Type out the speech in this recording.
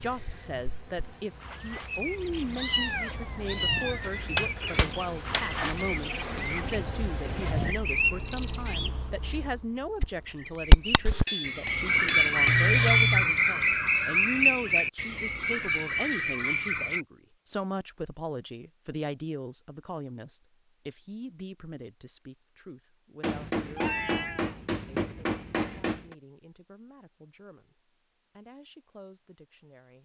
Jost says that if he only mentions Dietrich's name before her, she looks like a wild cat in a moment, and he says, too, that he has noticed for some time that she has no objection to letting Dietrich see that she can get along very well without his help, and you know that she is capable of anything when she's angry. So much with apology for the ideals of the colyumist. If he be permitted to speak truth without fear, they translated meeting into grammatical German, and as she closed the dictionary,